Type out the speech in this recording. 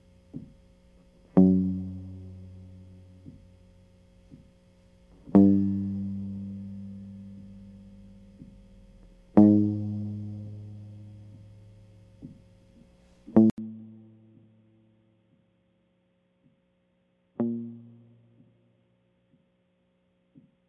(no speech)